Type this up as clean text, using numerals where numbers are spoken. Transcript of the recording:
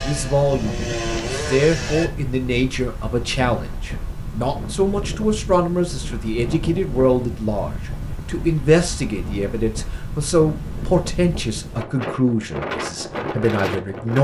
This volume is therefore in the nature of a challenge, not so much to astronomers as to the educated world at large, to investigate the evidence for so portentous a conclusion as has been either ignored